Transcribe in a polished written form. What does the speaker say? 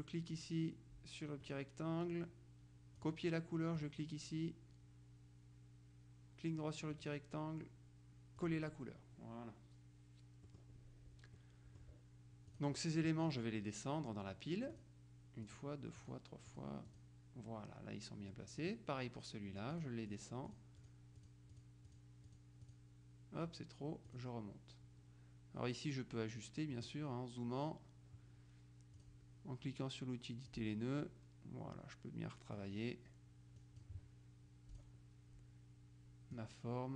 Je clique ici sur le petit rectangle, copier la couleur, je clique ici, clic droit sur le petit rectangle, coller la couleur. Voilà. Donc ces éléments, je vais les descendre dans la pile. Une fois, 2 fois, 3 fois. Voilà, là ils sont bien placés. Pareil pour celui-là, je les descends. Hop, c'est trop, je remonte. Alors ici, je peux ajuster, bien sûr, en zoomant, en cliquant sur l'outil éditer les nœuds. Voilà, je peux bien retravailler ma forme.